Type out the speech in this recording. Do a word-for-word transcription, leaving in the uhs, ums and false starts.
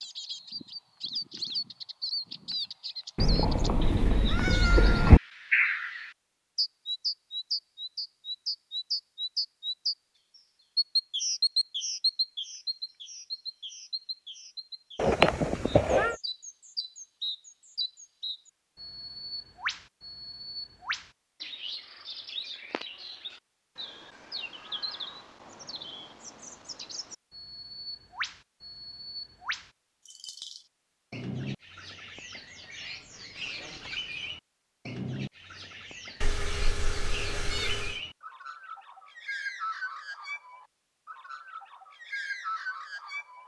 (no speech)